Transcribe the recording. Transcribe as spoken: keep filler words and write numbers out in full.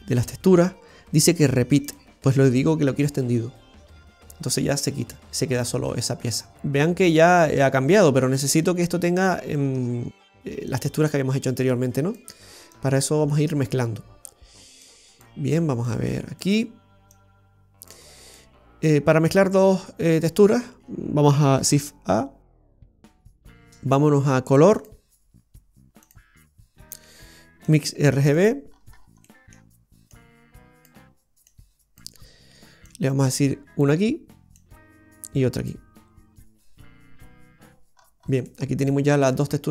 de las texturas dice que repeat, pues lo digo que lo quiero extendido. Entonces ya se quita, se queda solo esa pieza. Vean que ya ha cambiado, pero necesito que esto tenga eh, las texturas que habíamos hecho anteriormente, ¿no? Para eso vamos a ir mezclando. Bien, vamos a ver aquí. Eh, para mezclar dos eh, texturas, vamos a Shift A. Vámonos a color. Mix R G B. Le vamos a decir una aquí y otra aquí. Bien, aquí tenemos ya las dos texturas